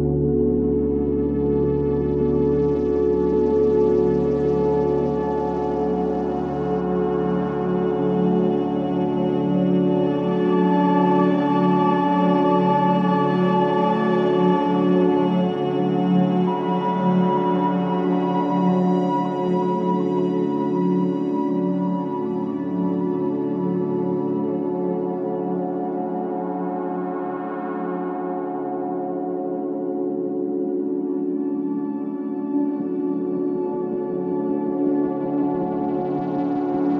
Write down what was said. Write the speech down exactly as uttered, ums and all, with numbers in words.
(no speech)